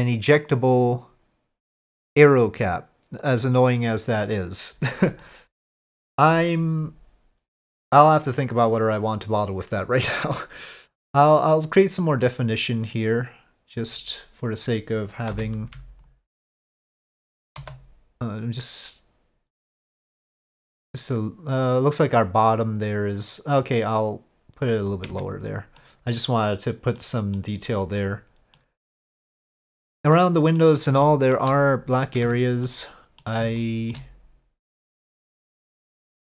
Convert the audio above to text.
an ejectable aero cap, as annoying as that is. I'll have to think about whether I want to model with that right now. I'll create some more definition here, just for the sake of having... looks like our bottom there is... Okay, I'll put it a little bit lower there. I just wanted to put some detail there. Around the windows and all, there are black areas. I